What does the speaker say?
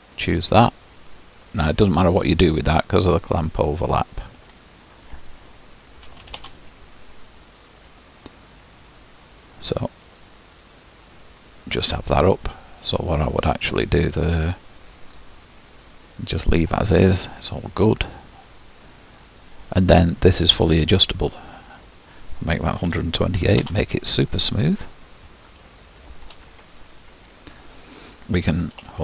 choose that. Now it doesn't matter what you do with that because of the clamp overlap. So just have that up. So what I would actually do there, just leave as is, it's all good. And then this is fully adjustable. Make that 128, make it super smooth. We can